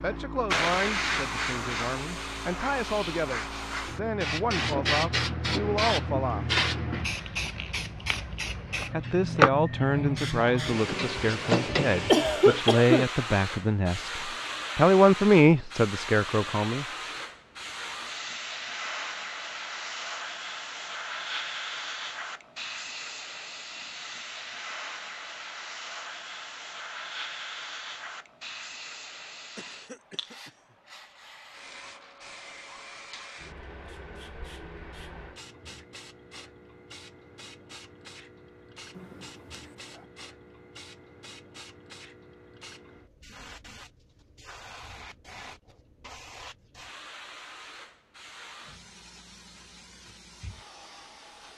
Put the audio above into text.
Fetch a clothesline, said the Singer's Army, and tie us all together. Then if one falls off, we will all fall off. At this, they all turned in surprise to look at the Scarecrow's head, which lay at the back of the nest. "Tally one for me," said the Scarecrow calmly.